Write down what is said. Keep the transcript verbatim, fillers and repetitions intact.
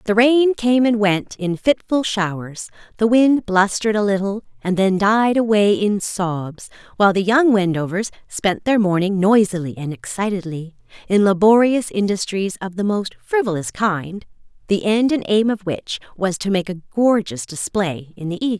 The rain came and went in fitful showers. The wind blustered a little and then died away in sobs, while the young Wendovers spent their morning noisily and excitedly, in laborious industries of the most frivolous kind, the end and aim of which was to make a gorgeous display in the east.